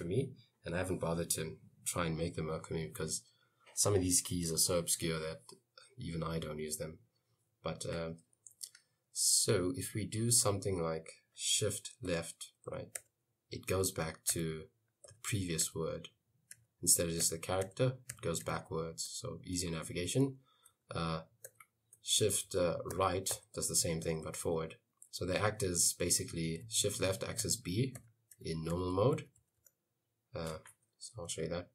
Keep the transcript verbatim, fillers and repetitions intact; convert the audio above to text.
for me, and I haven't bothered to try and make them work for me because some of these keys are so obscure that even I don't use them. But uh, so if we do something like shift left, right, it goes back to the previous word. Instead of just a character, it goes backwards, so easier navigation. Uh, shift uh, right does the same thing but forward. So they act as basically shift left acts as B in normal mode. Uh, so I'll show you that.